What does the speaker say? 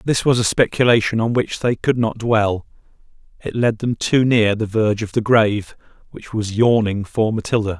This was a speculation on which they could not dwell. It led them too near the verge of the grave, which was yawning for Matilda.